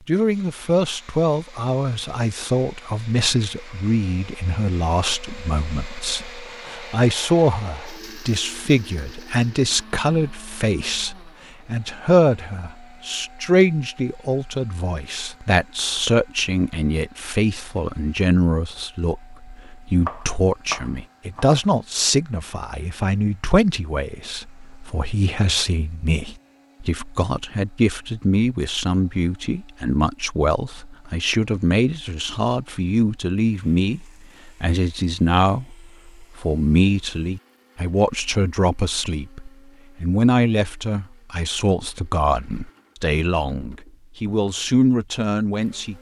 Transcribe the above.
During the first 12 hours I thought of Mrs. Reed in her last moments. I saw her disfigured and discoloured face, and heard her strangely altered voice, that searching and yet faithful and generous look. You torture me. It does not signify if I knew 20 ways, for he has seen me. If God had gifted me with some beauty and much wealth, I should have made it as hard for you to leave me as it is now for me to leave. I watched her drop asleep, and when I left her, I sought the garden. Stay long. He will soon return whence he